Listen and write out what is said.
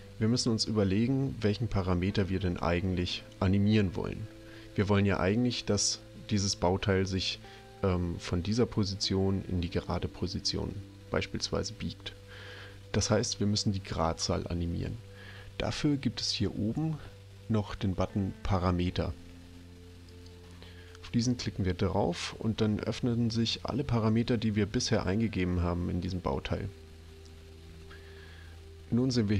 Wir müssen uns überlegen, welchen Parameter wir denn eigentlich animieren wollen. Wir wollen ja eigentlich, dass dieses Bauteil sich von dieser Position in die gerade Position beispielsweise biegt. Das heißt, wir müssen die Gradzahl animieren. Dafür gibt es hier oben noch den Button Parameter. Auf diesen klicken wir drauf und dann öffnen sich alle Parameter, die wir bisher eingegeben haben in diesem Bauteil. Nun sehen wir